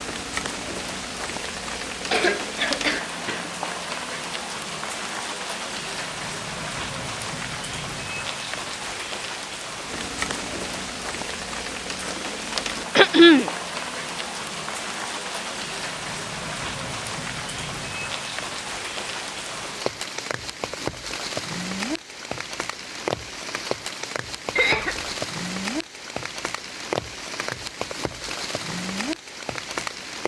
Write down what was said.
(no speech)